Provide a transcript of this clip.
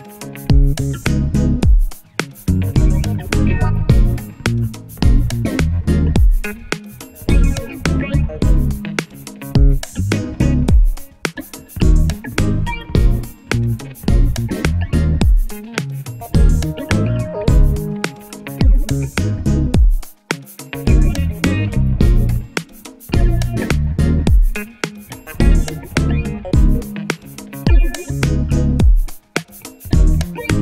(no speech)